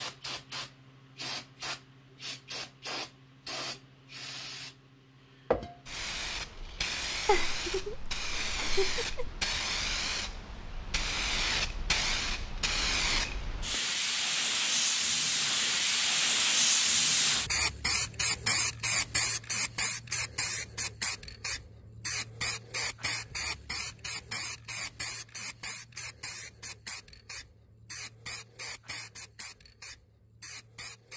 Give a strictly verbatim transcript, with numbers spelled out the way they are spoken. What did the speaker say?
(no speech)